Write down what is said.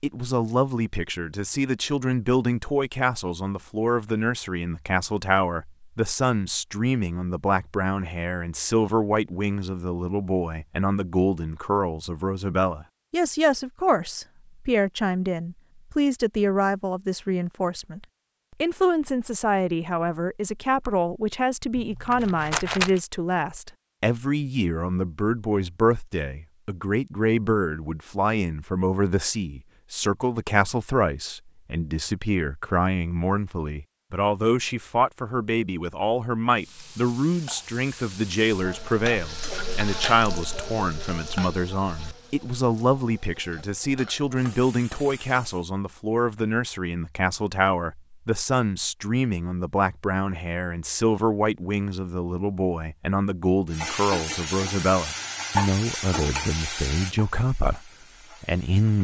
It was a lovely picture to see the children building toy castles on the floor of the nursery in the castle tower, the sun streaming on the black-brown hair and silver-white wings of the little boy, and on the golden curls of Rosabella. "Yes, yes, of course," Pierre chimed in, pleased at the arrival of this reinforcement. Influence in society, however, is a capital which has to be economized if it is to last. Every year on the bird boy's birthday, a great gray bird would fly in from over the sea, circle the castle thrice, and disappear, crying mournfully. But although she fought for her baby with all her might, the rude strength of the jailers prevailed, and the child was torn from its mother's arm. It was a lovely picture to see the children building toy castles on the floor of the nursery in the castle tower, the sun streaming on the black-brown hair and silver-white wings of the little boy, and on the golden curls of Rosabella. No other than Fairy Jocapa, and in